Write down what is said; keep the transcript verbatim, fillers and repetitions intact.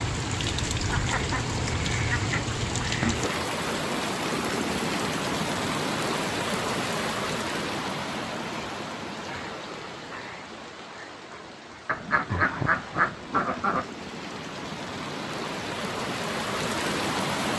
(no speech)